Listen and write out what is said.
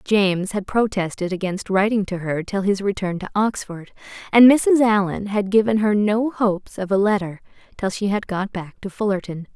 James had protested against writing to her till his return to Oxford, and Mrs. Allen had given her no hopes of a letter till she had got back to Fullerton.